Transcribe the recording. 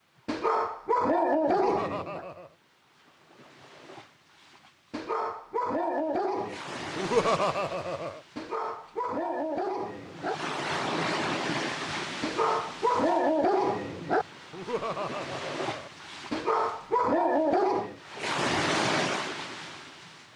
(no speech)